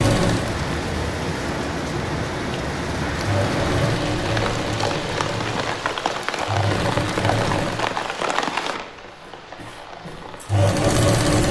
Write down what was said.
(no speech)